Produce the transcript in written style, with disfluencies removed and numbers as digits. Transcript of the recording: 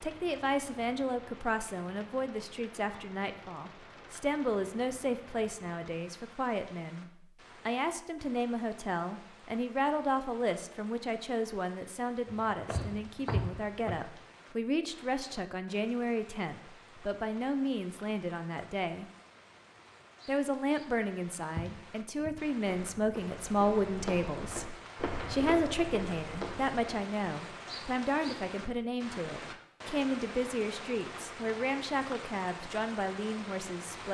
Take the advice of Angelo Caprasso and avoid the streets after nightfall. Istanbul is no safe place nowadays for quiet men. I asked him to name a hotel, and he rattled off a list from which I chose one that sounded modest and in keeping with our get-up. We reached Rustchuk on January 10th, but by no means landed on that day. There was a lamp burning inside, and 2 or 3 men smoking at small wooden tables. She has a trick in hand, that much I know, but I'm darned if I can put a name to it. Came into busier streets, where ramshackle cabs drawn by lean horses